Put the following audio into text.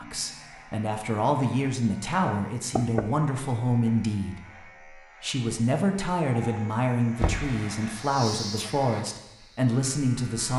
and after all the years in the tower, it seemed a wonderful home indeed. She was never tired of admiring the trees and flowers of the forest and listening to the songs